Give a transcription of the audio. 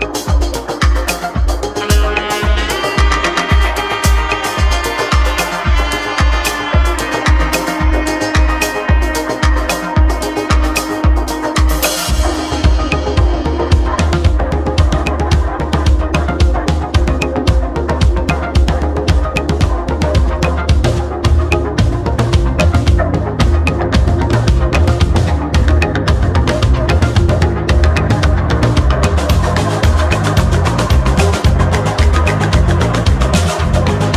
(no speech)